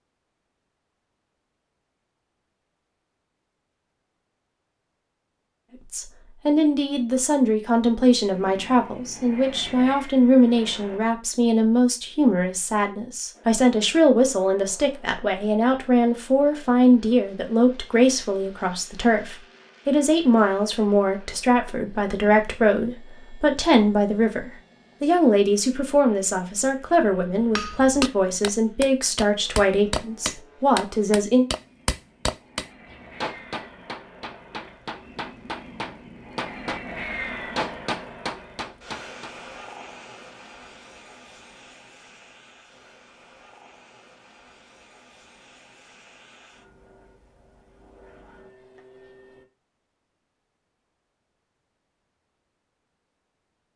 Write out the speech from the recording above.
And indeed the sundry contemplation of my travels, in which my often rumination wraps me in a most humorous sadness. I sent a shrill whistle and a stick that way, and outran 4 fine deer that loped gracefully across the turf. It is 8 miles from Warwick to Stratford by the direct road, but 10 by the river. The young ladies who perform this office are clever women with pleasant voices and big starched white aprons. What is as